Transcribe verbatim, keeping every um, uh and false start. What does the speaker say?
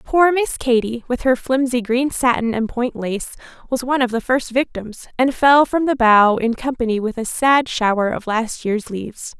Poor Miss Katy, with her flimsy green satin and point lace, was one of the first victims, and fell from the bough in company with a sad shower of last year's leaves.